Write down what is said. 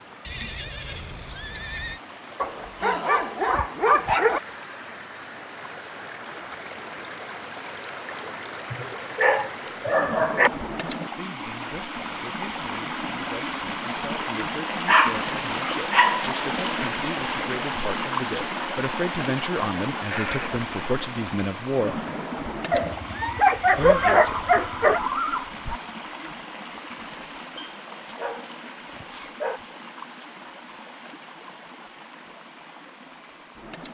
but afraid to venture on them as they took them for Portuguese men of war. Don't answer.